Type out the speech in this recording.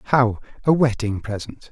How? A wedding present.